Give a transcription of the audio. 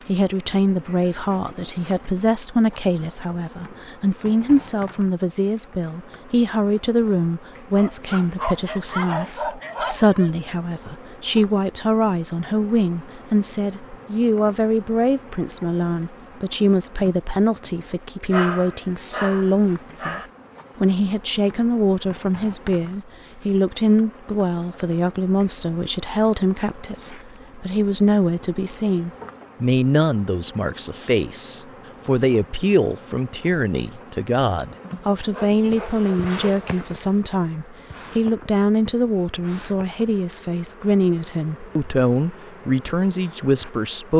He had retained the brave heart that he had possessed when a Caliph, however, and freeing himself from the Vizier's bill, he hurried to the room whence came the pitiful sounds. Suddenly, however, she wiped her eyes on her wing and said, "You are very brave, Prince Milan, but you must pay the penalty for keeping me waiting so long." When he had shaken the water from his beard, he looked in the well for the ugly monster which had held him captive, but he was nowhere to be seen. May none those marks efface, for they appeal from tyranny to God. After vainly pulling and jerking for some time, he looked down into the water and saw a hideous face grinning at him. Tone returns each whisper spoken